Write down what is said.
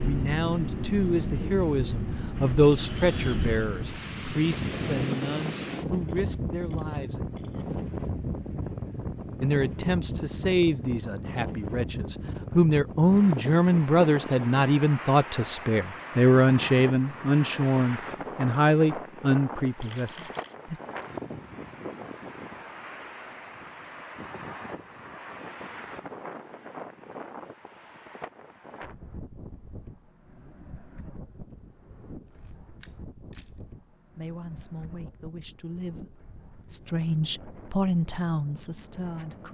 Renowned, too, is the heroism of those stretcher bearers, priests and nuns, who risked their lives in their attempts to save these unhappy wretches, whom their own German brothers had not even thought to spare. They were unshaven, unshorn, and highly unprepossessing. May once more wake the wish to live. Strange foreign towns astir and cry.